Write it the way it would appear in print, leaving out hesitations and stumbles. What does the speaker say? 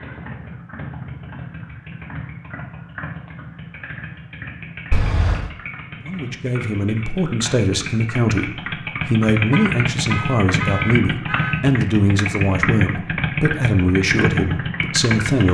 one which gave him an important status in the county. He made many anxious inquiries about Mimi and the doings of the White Worm, but Adam reassured him that Sir Nathaniel